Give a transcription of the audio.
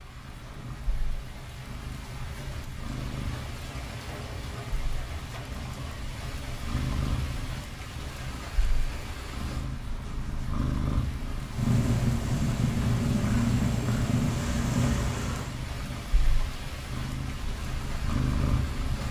(no speech)